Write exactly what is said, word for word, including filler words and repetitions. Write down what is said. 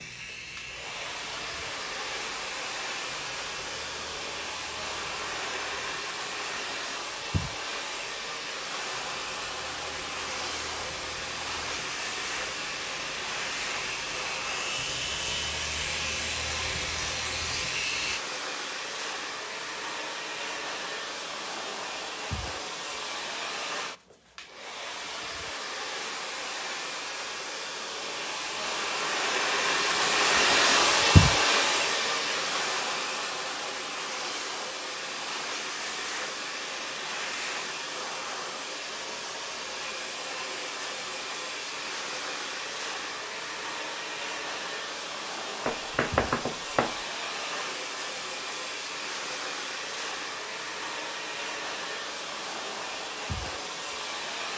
(no speech)